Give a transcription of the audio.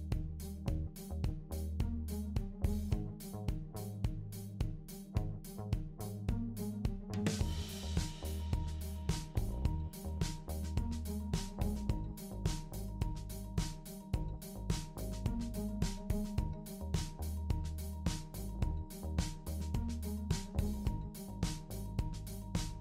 (no speech)